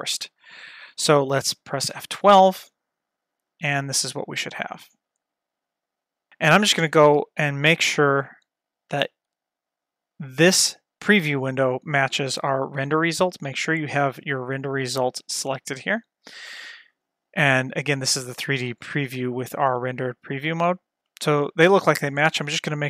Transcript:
first. So let's press F12, and this is what we should have. And I'm just going to go and make sure that this preview window matches our render results. Make sure you have your render results selected here. And again, this is the 3D preview with our rendered preview mode. So they look like they match. I'm just going to make